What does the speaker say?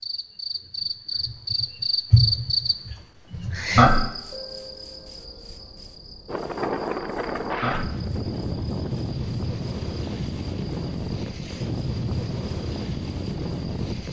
(no speech)